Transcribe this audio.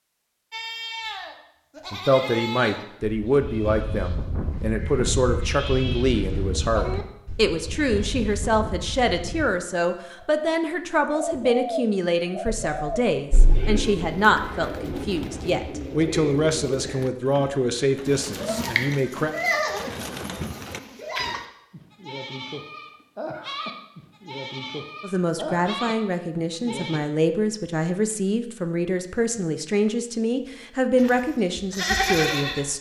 and felt that he would be like them, and it put a sort of chuckling glee into his heart. It was true she herself had shed a tear or so, but then her troubles had been accumulating for several days, and she had not felt confused yet. Wait till the rest of us can withdraw to a safe distance, and you may crack. The most gratifying recognitions of my labors which I have received from readers personally strangers to me have been recognitions of the purity of this